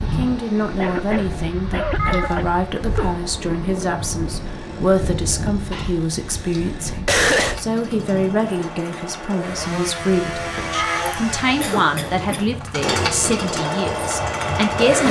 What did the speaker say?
The king did not know of anything that could have arrived at the palace during his absence worth the discomfort he was experiencing, so he very readily gave his promise and was freed. Contained one that had lived there for 70 years, and here's an